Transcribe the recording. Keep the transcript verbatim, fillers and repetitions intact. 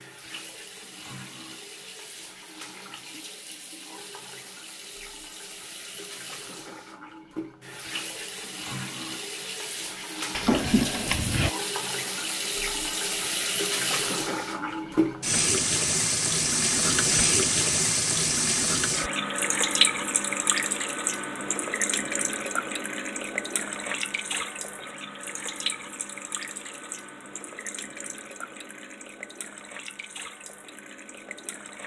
(no speech)